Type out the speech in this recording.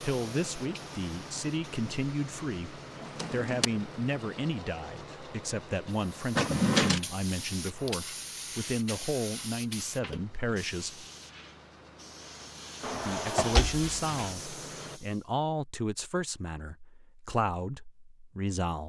Till this week, the city continued free, there having never any died, except that one Frenchman whom I mentioned before, within the whole 97 parishes. The exhalation solved, and all to its first manner, cloud, resolve.